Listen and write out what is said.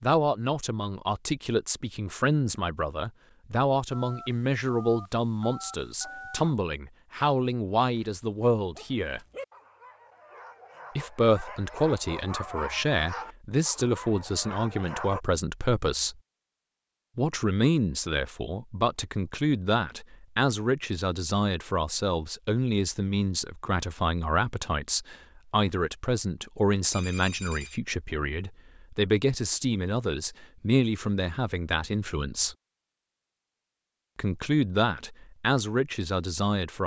Thou art not among articulate speaking friends, my brother, thou art among immeasurable dumb monsters, tumbling, howling wide as the world here. If birth and quality enter for a share, this still affords us an argument to our present purpose. What remains, therefore, but to conclude that, as riches are desired for ourselves only as the means of gratifying our appetites, either at present or in some imaginary future period, they beget esteem in others merely from their having that influence. Conclude that, as riches are desired for